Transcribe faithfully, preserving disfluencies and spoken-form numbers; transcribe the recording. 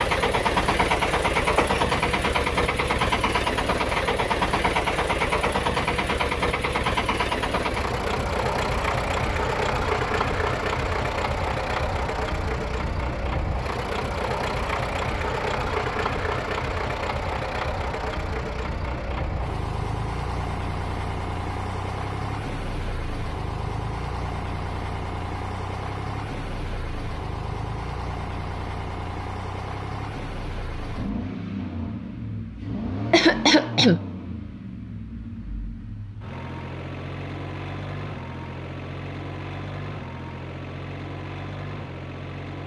(no speech)